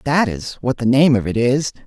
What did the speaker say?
That is what the name of it is.